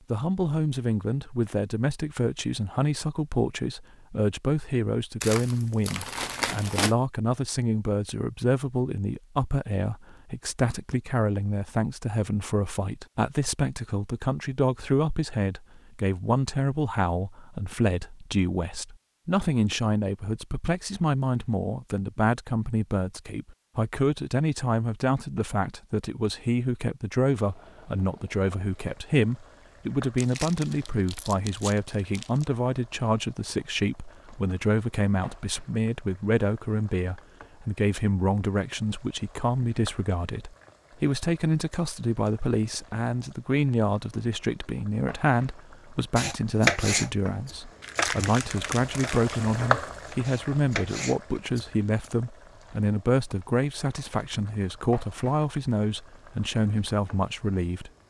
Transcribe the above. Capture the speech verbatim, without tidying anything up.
The humble homes of England, with their domestic virtues and honeysuckle porches, urge both heroes to go in and win, and the lark and other singing birds are observable in the upper air, ecstatically carolling their thanks to heaven for a fight. At this spectacle the country dog threw up his head, gave one terrible howl, and fled due west. Nothing in shy neighbourhoods perplexes my mind more than the bad company birds keep. I could at any time have doubted the fact that it was he who kept the drover, and not the drover who kept him. It would have been abundantly proved by his way of taking undivided charge of the six sheep when the drover came out besmeared with red ochre and beer, and gave him wrong directions which he calmly disregarded. He was taken into custody by the police, and the green yard of the district being near at hand, was backed into that place of durance. A light has gradually broken on him, he has remembered at what butchers he left them, and in a burst of grave satisfaction he has caught a fly off his nose and shown himself much relieved.